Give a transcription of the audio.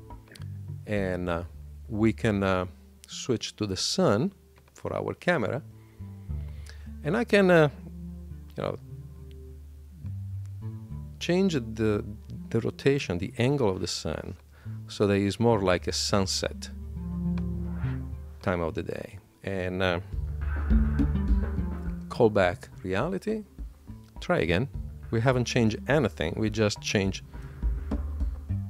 And we can switch to the sun for our camera. And I can, change the rotation, the angle of the sun, so that it's more like a sunset time of the day. And call back reality. Try again. We haven't changed anything. We just changed